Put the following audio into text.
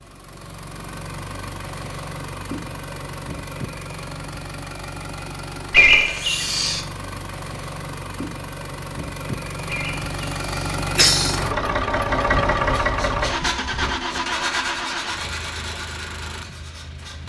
(no speech)